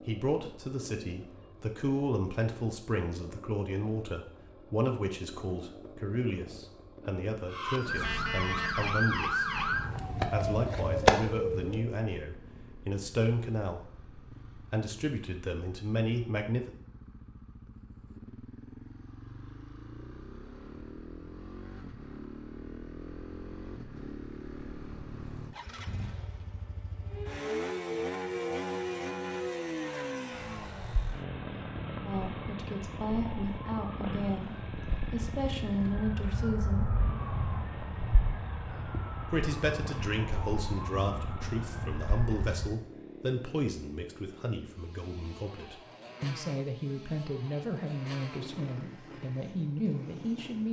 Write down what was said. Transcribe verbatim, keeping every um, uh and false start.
He brought to the city the cool and plentiful springs of the Claudian water, one of which is called Caeruleus, and the other Curtius and Albundius, as likewise the river of the new Anio, in a stone canal, and distributed them into many magnificent could get by without a gale, especially in the winter season. For it is better to drink a wholesome draught of truth from the humble vessel than poison mixed with honey from a golden goblet. And say that he repented never having learned to swim, and that he knew that he should meet